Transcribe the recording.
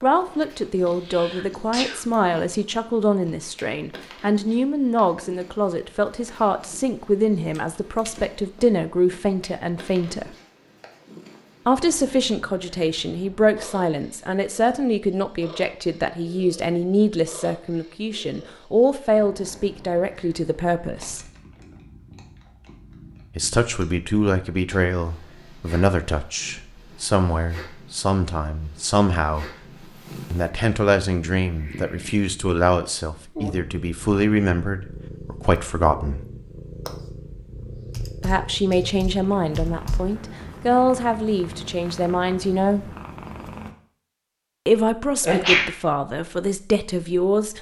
Ralph looked at the old dog with a quiet smile as he chuckled on in this strain, and Newman Noggs in the closet felt his heart sink within him as the prospect of dinner grew fainter and fainter. After sufficient cogitation he broke silence, and it certainly could not be objected that he used any needless circumlocution, or failed to speak directly to the purpose. His touch would be too like a betrayal of another touch, somewhere, sometime, somehow, in that tantalizing dream that refused to allow itself either to be fully remembered or quite forgotten. Perhaps she may change her mind on that point. Girls have leave to change their minds, you know. If I prospered with the father for this debt of yours,